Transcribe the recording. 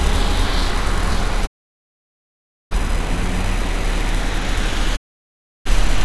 (no speech)